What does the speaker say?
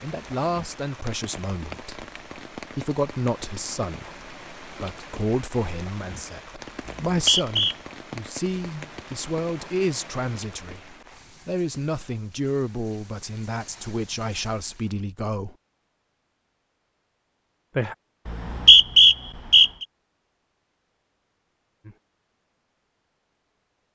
In that last and precious moment, he forgot not his son, but called for him and said, "My son, you see this world is transitory. There is nothing durable but in that to which I shall speedily go."